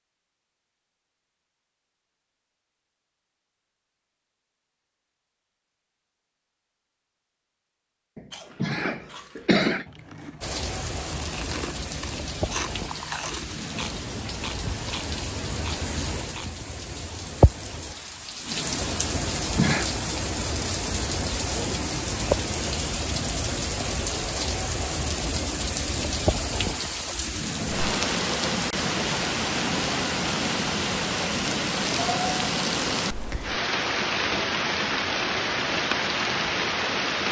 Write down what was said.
(no speech)